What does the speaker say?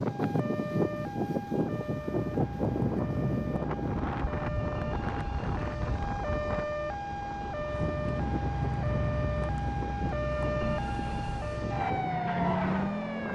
(no speech)